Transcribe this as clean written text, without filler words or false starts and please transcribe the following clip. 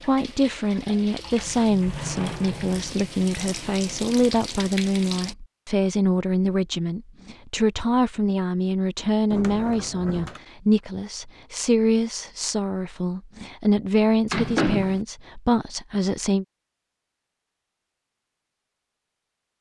quite different and yet the same, sighed Nicholas, looking at her face, all lit up by the moonlight. Affairs in order in the regiment. To retire from the army and return and marry Sonia. Nicholas, serious, sorrowful, and at variance with his parents, but, as it seemed,